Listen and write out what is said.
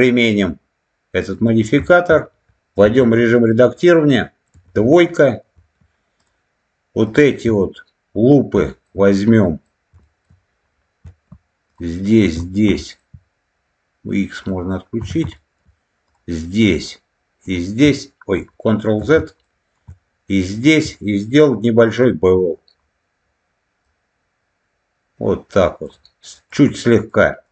применим этот модификатор, вводим режим редактирования, 2. Вот эти вот лупы возьмем здесь. X можно отключить. Здесь и здесь. Ой, Ctrl-Z. И здесь. И сделать небольшой bevel. Вот так вот. Чуть слегка.